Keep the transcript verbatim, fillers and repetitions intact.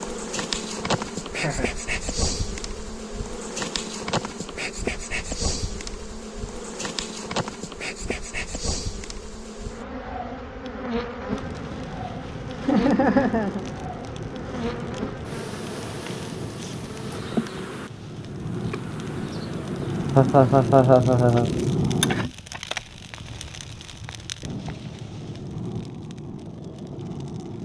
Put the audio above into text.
Ha ha ha ha ha ha ha.